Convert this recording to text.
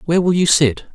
Where will you sit?